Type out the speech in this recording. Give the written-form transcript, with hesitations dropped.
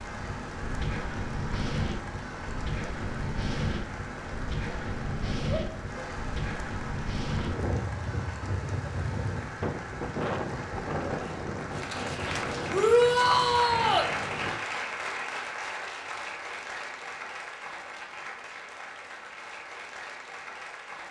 (no speech)